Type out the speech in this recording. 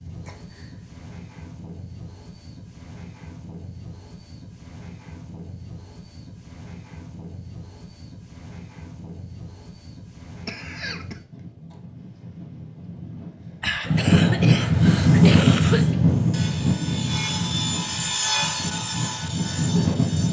(no speech)